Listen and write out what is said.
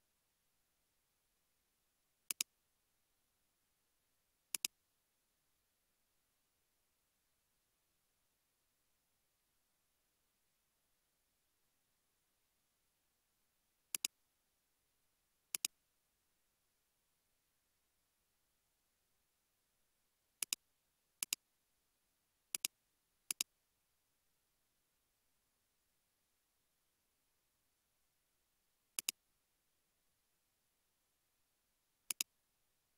(no speech)